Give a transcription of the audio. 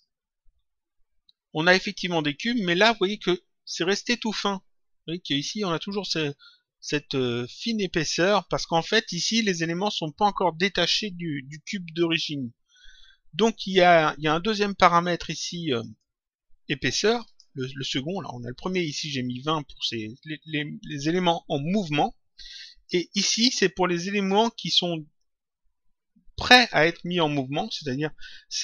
On a effectivement des cubes, mais là, vous voyez que c'est resté tout fin. Vous voyez qu'ici, on a toujours cette fine épaisseur, parce qu'en fait, ici, les éléments sont pas encore détachés du cube d'origine. Donc, il y a un deuxième paramètre ici, épaisseur, le second. Là, on a le premier, ici, j'ai mis 20 pour les éléments en mouvement. Et ici, c'est pour les éléments qui sont prêts à être mis en mouvement, c'est-à-dire